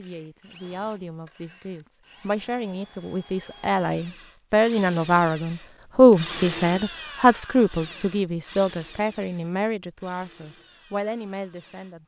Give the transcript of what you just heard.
Alleviate the odium of these guilds by sharing it with his ally, Ferdinand of Aragon, who, he said, had scrupled to give his daughter Catherine in marriage to Arthur, while any male descendant